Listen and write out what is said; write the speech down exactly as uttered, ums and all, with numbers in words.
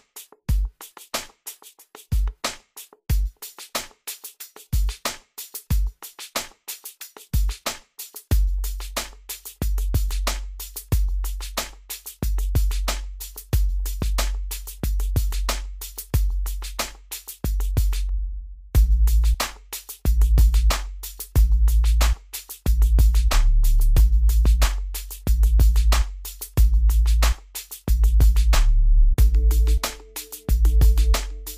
(no speech)